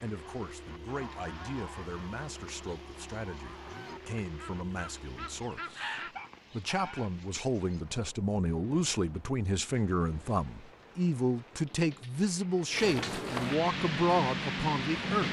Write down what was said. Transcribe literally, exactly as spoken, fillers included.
And of course, the great idea for their masterstroke of strategy came from a masculine source. The chaplain was holding the testimonial loosely between his finger and thumb. Evil to take visible shape and walk abroad upon the earth.